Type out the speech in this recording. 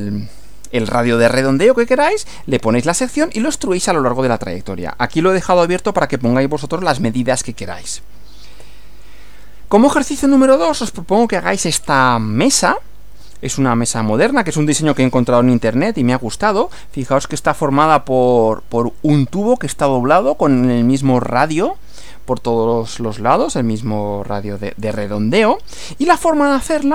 el radio de redondeo que queráis, le ponéis la sección y lo instruís a lo largo de la trayectoria. Aquí lo he dejado abierto para que pongáis vosotros las medidas que queráis. Como ejercicio número 2 os propongo que hagáis esta mesa. Es una mesa moderna, que es un diseño que he encontrado en internet y me ha gustado. Fijaos que está formada por un tubo que está doblado con el mismo radio por todos los lados, el mismo radio de redondeo. Y la forma de hacerla